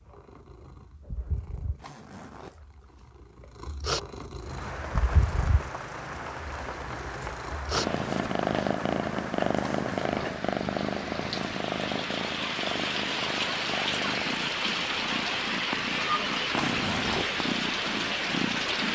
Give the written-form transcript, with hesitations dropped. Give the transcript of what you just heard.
(no speech)